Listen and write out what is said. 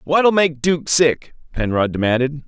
What'll make Duke sick? Penrod demanded.